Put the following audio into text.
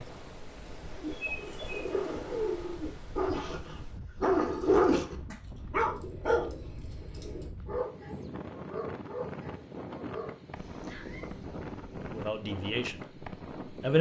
without deviation.